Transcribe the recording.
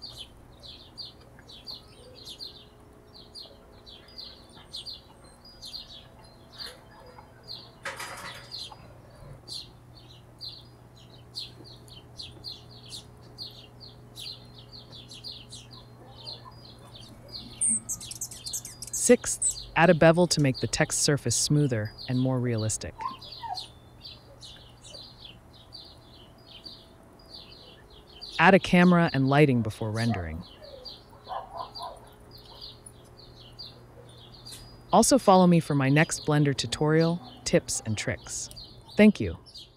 Sixth, add a bevel to make the text surface smoother and more realistic. Add a camera and lighting before rendering. Also follow me for my next Blender tutorial, tips, and tricks. Thank you.